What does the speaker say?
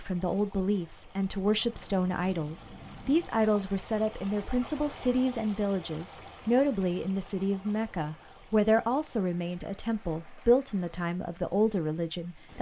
from the old beliefs and to worship stone idols. These idols were set up in their principal cities and villages, notably in the city of Mecca, where there also remained a temple built in the time of the older religion,